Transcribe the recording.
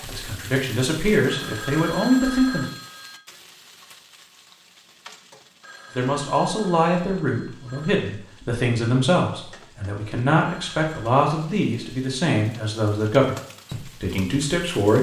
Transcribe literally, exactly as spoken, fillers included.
This contradiction disappears if they would only bethink them. There must also lie at their root, although hidden, the things in themselves, and that we cannot expect the laws of these to be the same as those that govern. Taking two steps forward,